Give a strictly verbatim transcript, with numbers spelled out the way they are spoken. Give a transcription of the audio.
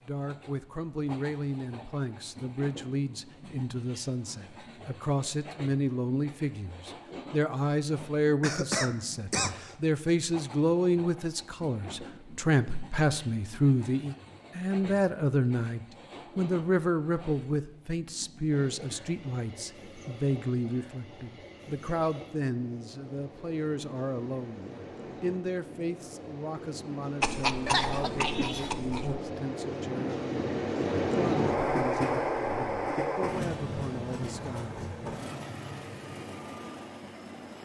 Dark with crumbling railing and planks, the bridge leads into the sunset. Across it, many lonely figures, their eyes aflare with the sunset, their faces glowing with its colors, tramp past me through the... And that other night, when the river rippled with faint spears of streetlights, vaguely reflected. The crowd thins, the players are alone. In their faith's raucous monotone, while they in tinsel chair, the web upon all the sky.